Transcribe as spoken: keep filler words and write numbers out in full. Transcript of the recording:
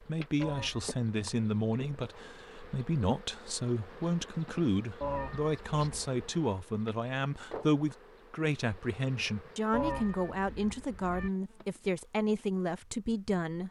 Maybe I shall send this in the morning, but maybe not, so won't conclude, though I can't say too often that I am, though with great apprehension. Johnny can go out into the garden if there's anything left to be done.